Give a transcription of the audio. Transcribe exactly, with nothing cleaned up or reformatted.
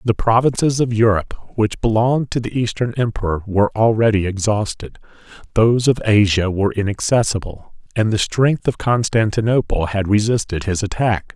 The provinces of Europe, which belonged to the Eastern Emperor, were already exhausted. Those of Asia were inaccessible, and the strength of Constantinople had resisted his attack.